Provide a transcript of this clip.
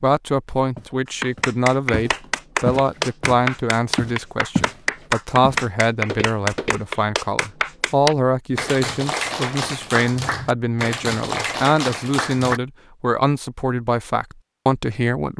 But to a point which she could not evade, Bella declined to answer this question, but tossed her head and bit her lip with a fine color. All her accusations of Mrs. Rainer had been made generally, and as Lucy noted, were unsupported by fact. Want to hear what